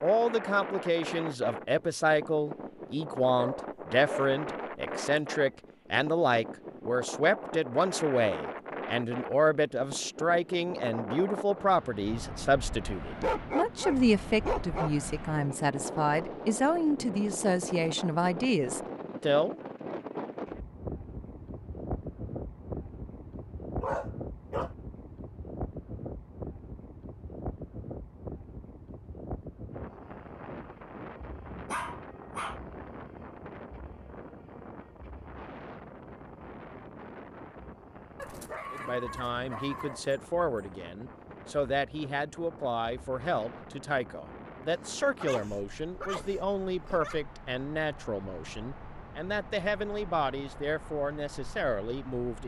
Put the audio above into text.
all the complications of epicycle, equant, deferent, eccentric, and the like were swept at once away, and an orbit of striking and beautiful properties substituted. Much of the effect of music, I am satisfied, is owing to the association of ideas. Still? By the time he could set forward again, so that he had to apply for help to Tycho. That circular motion was the only perfect and natural motion, and that the heavenly bodies therefore necessarily moved